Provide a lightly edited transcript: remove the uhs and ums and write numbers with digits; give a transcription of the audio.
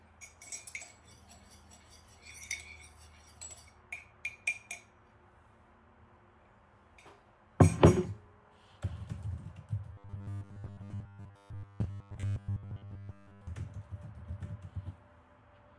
(no speech)